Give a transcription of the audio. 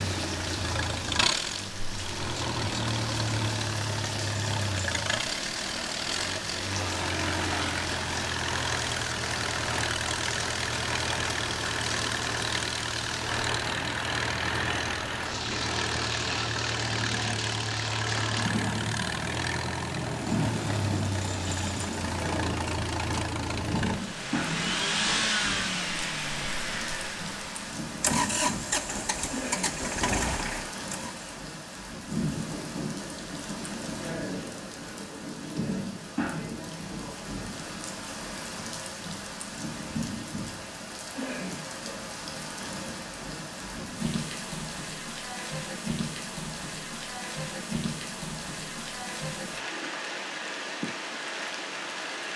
(no speech)